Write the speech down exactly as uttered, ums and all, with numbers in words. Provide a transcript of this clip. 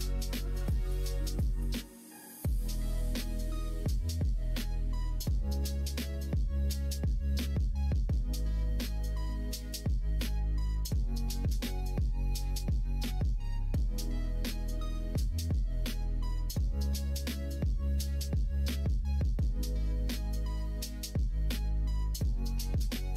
(no speech)